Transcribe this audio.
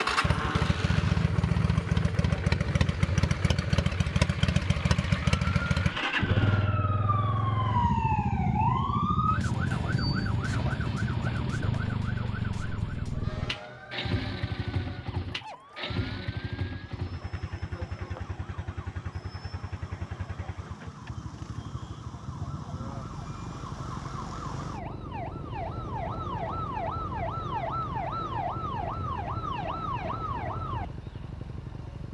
(no speech)